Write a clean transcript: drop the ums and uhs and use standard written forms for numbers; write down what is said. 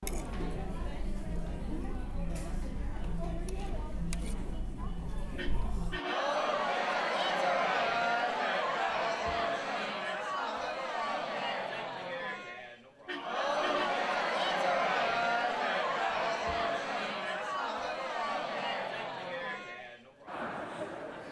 (no speech)